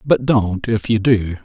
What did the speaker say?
but don't if you do.